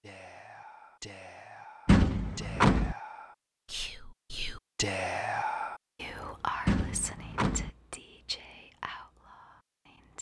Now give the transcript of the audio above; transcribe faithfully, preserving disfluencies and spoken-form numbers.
Dare, dare, dare. You, you, dare. You are listening to D J Outlaw.